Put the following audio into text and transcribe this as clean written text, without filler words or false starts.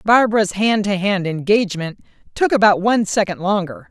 Barbara's hand-to-hand engagement took about 1 second longer.